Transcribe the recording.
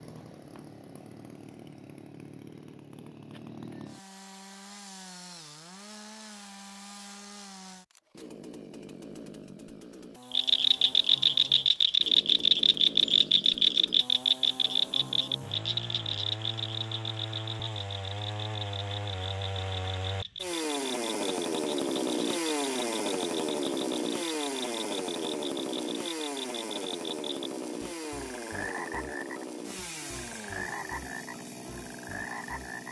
(no speech)